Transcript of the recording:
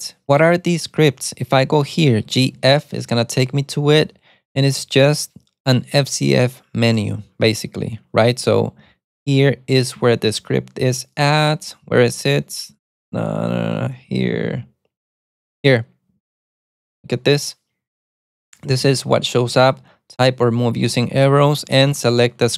script. What are these scripts? If I go here, GF is going to take me to it, and it's just an FCF menu, basically, right? So here is where the script is at. Where is it? No, here. Look at this. This is what shows up. Type or move using arrows and select the